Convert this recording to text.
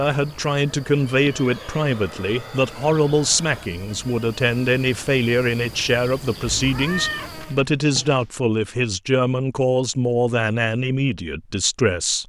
I had tried to convey to it privately that horrible smackings would attend any failure in its share of the proceedings, but it is doubtful if his German caused more than an immediate distress.